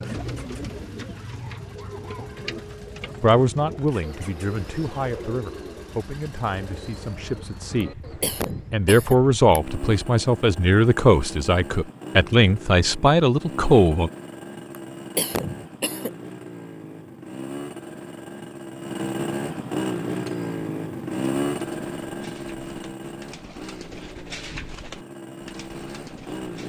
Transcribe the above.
But I was not willing to be driven too high up the river, hoping in time to see some ships at sea, and therefore resolved to place myself as near the coast as I could. At length I spied a little cove